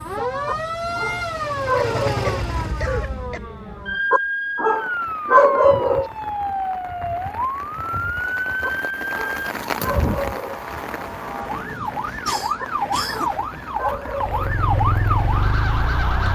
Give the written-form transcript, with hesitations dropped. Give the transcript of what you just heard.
(no speech)